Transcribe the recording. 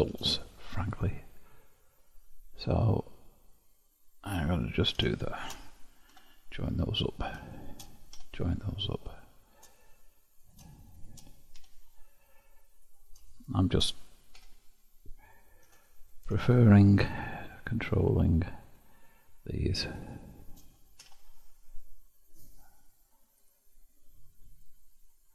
balls, frankly. So I'm going to just do the join those up. I'm just preferring controlling these.